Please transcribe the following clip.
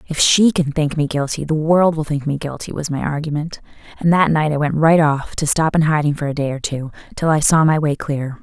If she can think me guilty, the world will think me guilty, was my argument. And that night I went right off to stop in hiding for a day or two, till I saw my way clear.